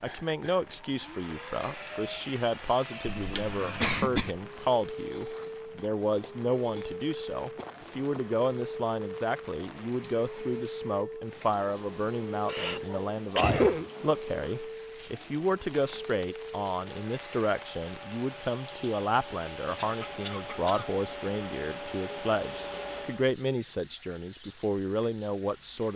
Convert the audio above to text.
I can make no excuse for Euphra, for she had positively never heard him called Hugh. There was no one to do so. If you were to go in this line exactly, you would go through the smoke and fire of a burning mountain in the land of ice. Look, Harry, if you were to go straight on in this direction, you would come to a Laplander harnessing his broad-horsed reindeer to his sledge. A great many such journeys before we really know what sort